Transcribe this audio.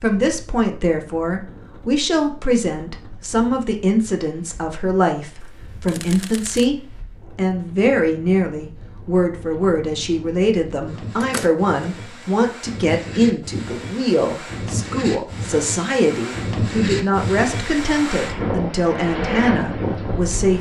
From this point, therefore, we shall present some of the incidents of her life, from infancy, and very nearly word for word as she related them. I, for one, want to get into the real school society, who did not rest contented until Aunt Hannah was safe